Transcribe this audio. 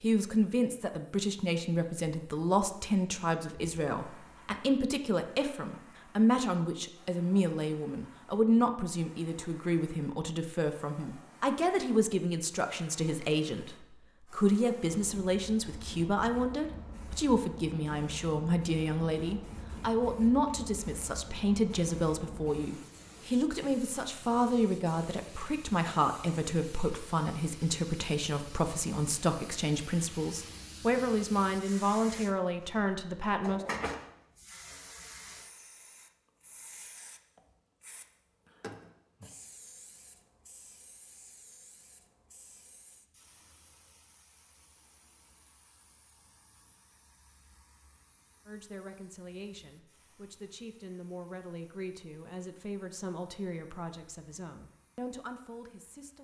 He was convinced that the British nation represented the lost 10 tribes of Israel, and in particular Ephraim, a matter on which, as a mere laywoman, I would not presume either to agree with him or to defer from him. I gathered he was giving instructions to his agent. Could he have business relations with Cuba, I wondered? But you will forgive me, I am sure, my dear young lady. I ought not to dismiss such painted Jezebels before you. He looked at me with such fatherly regard that it pricked my heart ever to have poked fun at his interpretation of prophecy on stock exchange principles. Waverley's mind involuntarily turned to the Patmos. Urged their reconciliation, which the chieftain the more readily agreed to, as it favored some ulterior projects of his own. Known to unfold his system